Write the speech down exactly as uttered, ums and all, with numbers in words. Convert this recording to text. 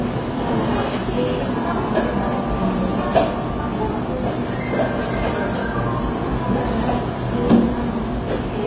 (no speech)